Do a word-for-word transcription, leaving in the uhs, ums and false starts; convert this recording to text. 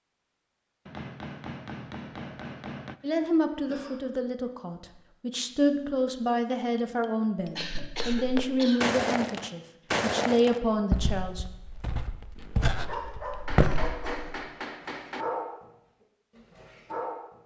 We led him up to the foot of the little cot, which stood close by the head of our own bed, and then she removed the handkerchief which lay upon the child's